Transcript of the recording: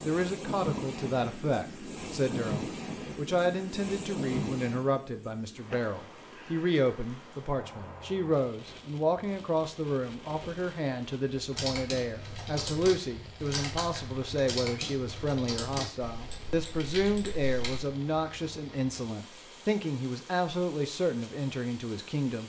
"There is a codicil to that effect," said Durham, which I had intended to read when interrupted by Mr. Barrow. He reopened the parchment. She rose, and walking across the room, offered her hand to the disappointed heir. As to Lucy, it was impossible to say whether she was friendly or hostile. This presumed heir was obnoxious and insolent, thinking he was absolutely certain of entering into his kingdom,